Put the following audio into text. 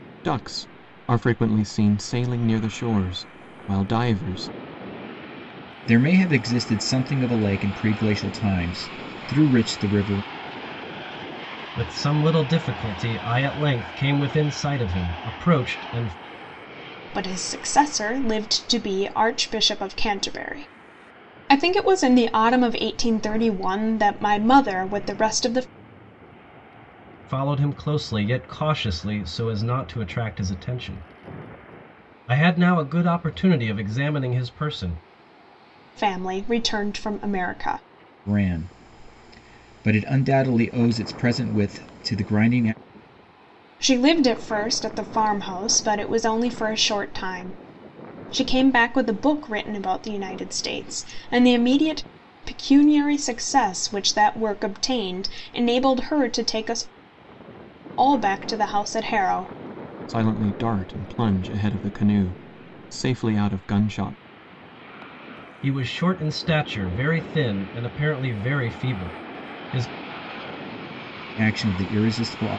Ducks are frequently seen sailing near the shores, while divers. There may have existed something of a lake in pre-glacial times, through which the river. With some little difficulty, I at length came within sight of him, approached, and... But his successor lived to be Archbishop of Canterbury. I think it was in the autumn of 1831 that my mother, with the rest of the... followed him closely, yet cautiously, so as not to attract his attention. I had now a good opportunity of examining his person. Family returned from America. Ran. But it undoubtedly owes its present width to the grinding... She lived at first at the farmhouse, but it was only for a short time. She came back with a book written about the United States, and the immediate pecuniary success which that work obtained enabled her to take us all back to the house at Harrow. Silently dart and plunge ahead of the canoe, safely out of gunshot. He was short in stature, very thin, and apparently very feeble. His action of the irresistible...